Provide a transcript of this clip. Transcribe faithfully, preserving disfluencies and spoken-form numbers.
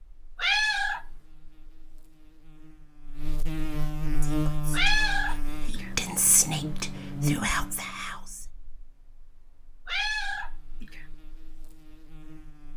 Then snaked throughout the house.